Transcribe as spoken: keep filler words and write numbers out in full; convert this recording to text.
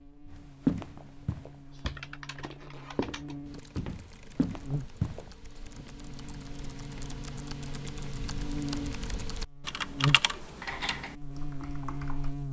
(no speech)